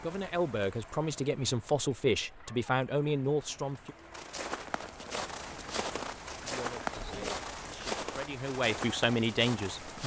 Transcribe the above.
Governor Elberg has promised to get me some fossil fish to be found only in North Strom. Spreading her way through so many dangers.